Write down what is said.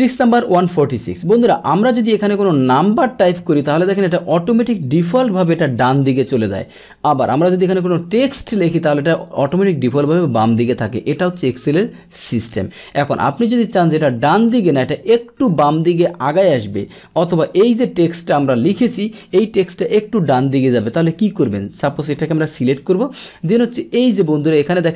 Tricks number 146 বন্ধুরা আমরা যদি এখানে কোনো নাম্বার টাইপ করি তাহলে দেখেন এটা অটোমেটিক ডিফল্টভাবে এটা ডান দিকে চলে যায়। আবার আমরা যদি এখানে কোনো টেক্সট লিখি তাহলে এটা অটোমেটিক ডিফল্টভাবে বাম দিকে থাকে। এটা হচ্ছে এক্সেলের সিস্টেম। এখন আপনি যদি চান যে এটা ডান দিকে না এটা একটু বাম দিকে আগায় আসবে অথবা এই যে টেক্সটটা আমরা লিখেছি এই টেক্সটটা একটু ডান দিকে যাবে তাহলে কি করবেন? সাপোজ এটাকে আমরা সিলেক্ট করব, দেন হচ্ছে এই যে বন্ধুরা এখানে